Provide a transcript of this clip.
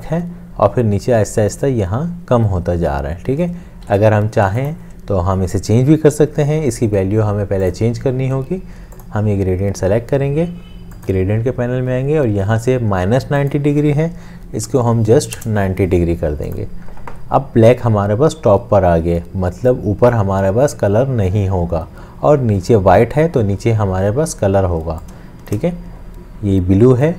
है और फिर नीचे आहिस्ता आहिस्ता यहाँ कम होता जा रहा है। ठीक है, अगर हम चाहें तो हम इसे चेंज भी कर सकते हैं। इसकी वैल्यू हमें पहले चेंज करनी होगी। हम ये ग्रेडियंट सेलेक्ट करेंगे, ग्रेडियंट के पैनल में आएंगे और यहाँ से -90 डिग्री है, इसको हम जस्ट 90 डिग्री कर देंगे। अब ब्लैक हमारे पास टॉप पर आ गए, मतलब ऊपर हमारे पास कलर नहीं होगा और नीचे वाइट है तो नीचे हमारे पास कलर होगा। ठीक है, ये ब्लू है